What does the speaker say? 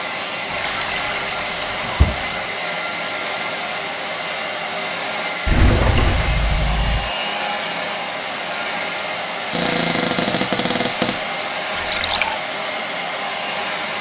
(no speech)